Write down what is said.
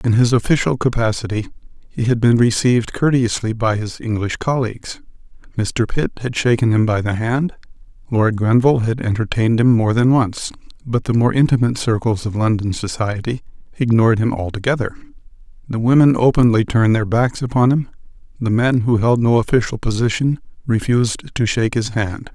In his official capacity, he had been received courteously by his English colleagues. Mr. Pitt had shaken him by the hand. Lord Grenville had entertained him more than once, but the more intimate circles of London society ignored him altogether. The women openly turned their backs upon him. The men who held no official position refused to shake his hand.